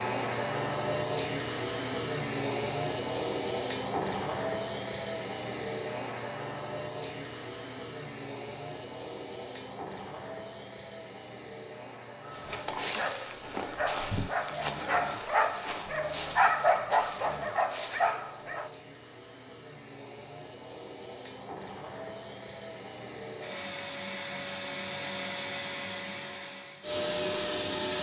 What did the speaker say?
(no speech)